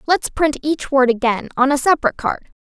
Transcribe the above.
Let's print each word again on a separate card.